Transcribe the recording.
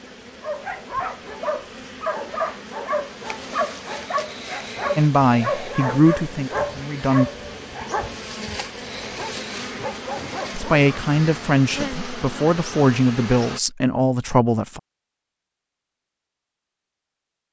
By and by, he grew to think that Henry Dunbar by a kind of friendship before the forging of the bills and all the trouble that followed.